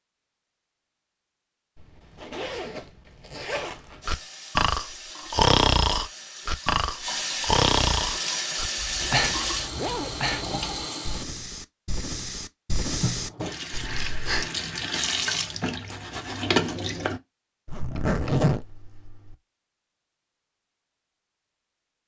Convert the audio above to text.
(no speech)